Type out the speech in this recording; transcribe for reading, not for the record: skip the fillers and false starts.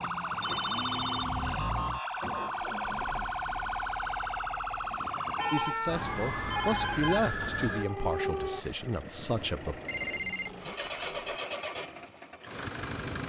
Be successful must be left to the impartial decision of such of the